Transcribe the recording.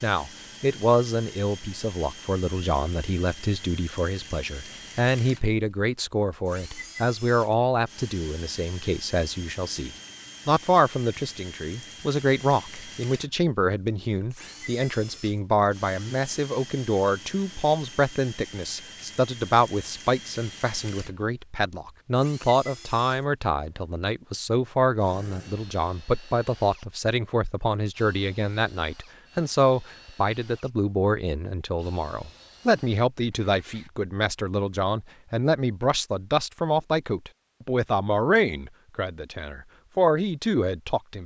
Now, it was an ill piece of luck for Little John that he left his duty for his pleasure, and he paid a great score for it, as we are all apt to do in the same case, as you shall see. Not far from the trysting tree was a great rock, in which a chamber had been hewn, the entrance being barred by a massive oaken door 2 palms' breadth in thickness, studded about with spikes and fastened with a great padlock. None thought of time or tide till the night was so far gone that Little John put by the thought of setting forth upon his journey again that night, and so bided at the Blue Boar Inn until the morrow. "Let me help thee to thy feet, good Master Little John, and let me brush the dust from off thy coat." "With a murrain," cried the Tanner, for he too had talked